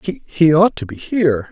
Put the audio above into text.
He ought to be here.